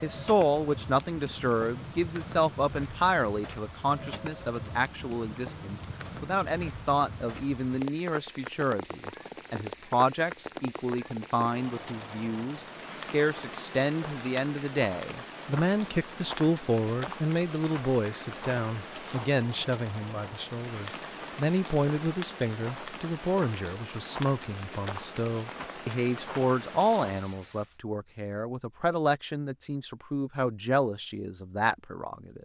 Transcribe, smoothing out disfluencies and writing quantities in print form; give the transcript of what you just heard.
His soul, which nothing disturbs, gives itself up entirely to the consciousness of its actual existence without any thought of even the nearest futurity, and his projects, equally confined with his views, scarce extend to the end of the day. The man kicked the stool forward and made the little boy sit down, again shoving him by the shoulders. Then he pointed with his finger to the porringer which was smoking upon the stove. He behaves towards all animals left to her care with a predilection that seems to prove how jealous she is of that prerogative.